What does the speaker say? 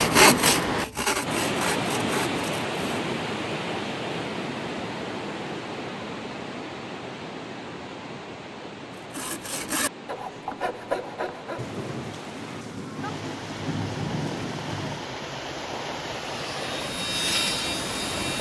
(no speech)